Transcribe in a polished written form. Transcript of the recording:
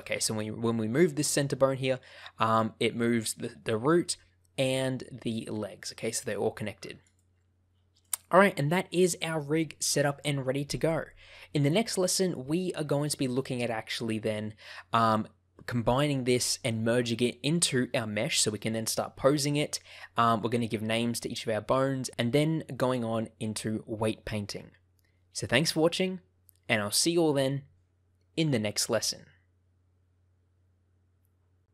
Okay, so when we move this center bone here, it moves the root and the legs. Okay, so they're all connected. All right, and that is our rig set up and ready to go. In the next lesson, we are going to be looking at actually then combining this and merging it into our mesh so we can then start posing it. We're going to give names to each of our bones and then going on into weight painting. So thanks for watching, and I'll see you all then in the next lesson.